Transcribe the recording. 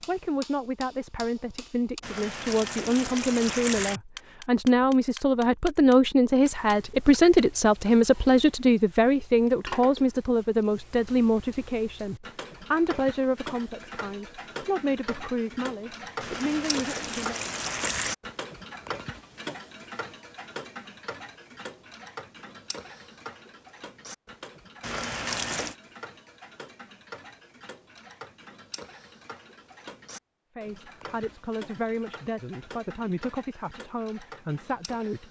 Wakem was not without this parenthetic vindictiveness towards the uncomplimentary Miller, and now Mrs Tulliver had put the notion into his head, it presented itself to him as a pleasure to do the very thing that would cause Mr Tulliver the most deadly mortification, and a pleasure of a complex kind, not made up of crude malice, but mingling with face had its colours very much deadened by the time he took off his hat at home and sat down with